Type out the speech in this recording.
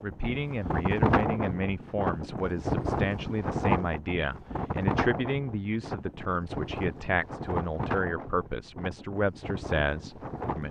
repeating and reiterating in many forms what is substantially the same idea, and attributing the use of the terms which he attacks to an ulterior purpose. Mr. Webster says,